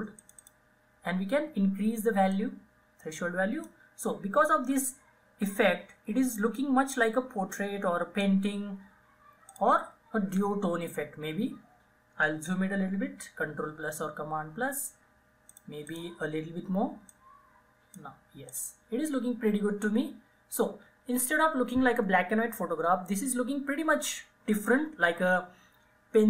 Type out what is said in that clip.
and we can increase the value, threshold value. So because of this effect, it is looking much like a portrait or a painting or a duotone effect. Maybe I'll zoom it a little bit, Control plus or Command plus, maybe a little bit more. Now yes, it is looking pretty good to me. So instead of looking like a black and white photograph, this is looking pretty much different, like a pencil